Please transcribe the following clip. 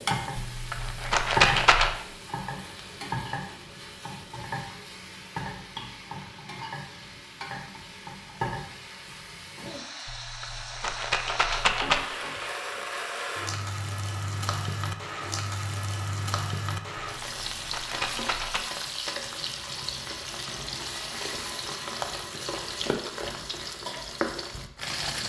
(no speech)